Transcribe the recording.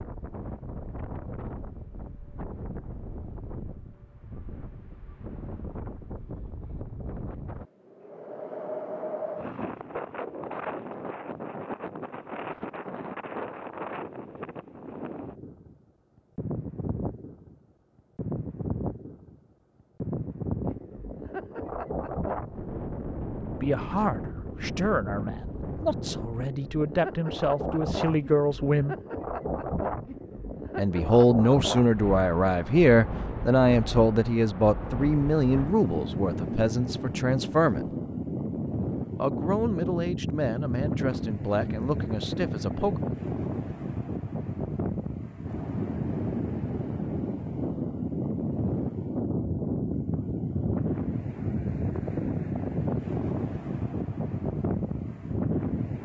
Be a harder, sterner man, not so ready to adapt himself to a silly girl's whim. And behold, no sooner do I arrive here than I am told that he has bought 3 million rubles worth of peasants for transferment. A grown middle-aged man, a man dressed in black and looking as stiff as a poker.